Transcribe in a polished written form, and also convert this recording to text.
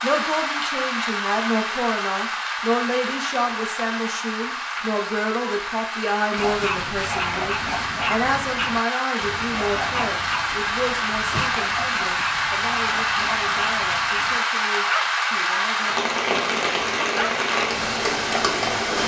No golden chain she had, nor coronal, Nor lady shod with sandal shoon, Nor girdle that caught the eye More than the person would. And as unto my eyes it grew more fair, With voice more sweet and tender, The matter looked not in dialect, It said to me, "She will never